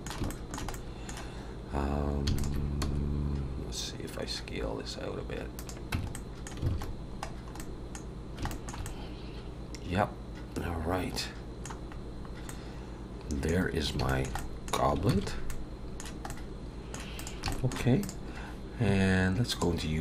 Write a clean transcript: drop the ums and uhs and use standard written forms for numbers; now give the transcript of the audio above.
Let's see if I scale this out a bit. Yep. All right. There is my goblet. Okay. And let's go into